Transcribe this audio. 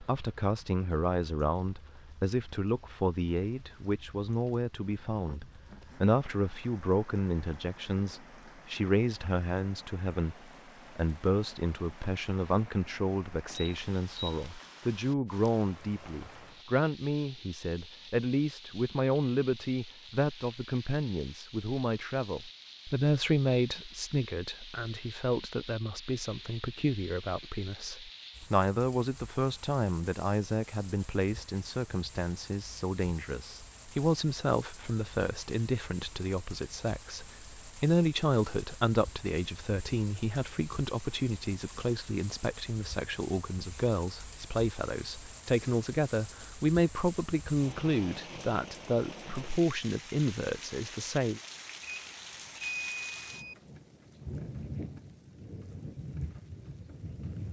after casting her eyes around, as if to look for the aid which was nowhere to be found, and after a few broken interjections, she raised her hands to heaven, and burst into a passion of uncontrolled vexation and sorrow. The Jew groaned deeply. "Grant me," he said, "at least, with my own liberty, that of the companions with whom I travel." The nursery maid sniggered, and he felt that there must be something peculiar about Pinus. Neither was it the first time that Isaac had been placed in circumstances so dangerous. He was himself, from the first, indifferent to the opposite sex. In early childhood, and up to the age of 13, he had frequent opportunities of closely inspecting the sexual organs of girls, his playfellows. Taken altogether, we may probably conclude that the proportion of inverts is the same.